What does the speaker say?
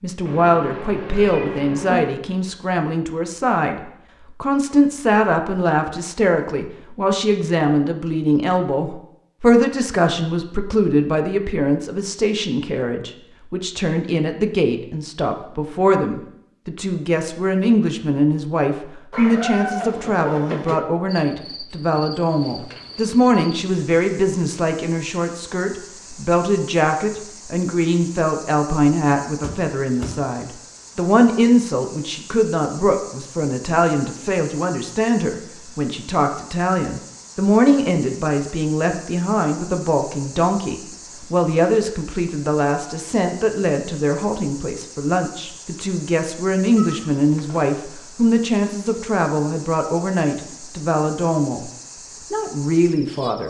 Mr. Wilder, quite pale with anxiety, came scrambling to her side. Constance sat up and laughed hysterically while she examined a bleeding elbow. Further discussion was precluded by the appearance of a station carriage, which turned in at the gate and stopped before them. The two guests were an Englishman and his wife, whom the chances of travel had brought overnight to Valedolmo. This morning she was very businesslike in her short skirt, belted jacket, and green felt alpine hat with a feather in the side. The one insult which she could not brook was for an Italian to fail to understand her when she talked Italian. The morning ended by his being left behind with a balking donkey, while the others completed the last ascent that led to their halting place for lunch. The two guests were an Englishman and his wife, whom the chances of travel had brought overnight to Valedolmo. "Not really, Father,"